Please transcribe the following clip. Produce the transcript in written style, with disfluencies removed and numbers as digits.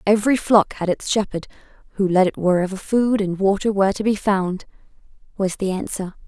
Every flock had its shepherd, who led it wherever food and water were to be found, was the answer.